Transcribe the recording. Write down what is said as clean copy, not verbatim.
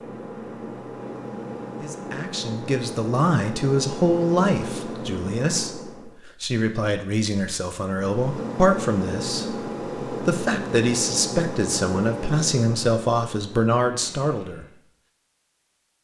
His action gives the lie to his whole life, Julius, she replied, raising herself on her elbow. Apart from this, the fact that he suspected someone of passing himself off as Bernard startled her.